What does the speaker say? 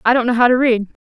I don't know how to read.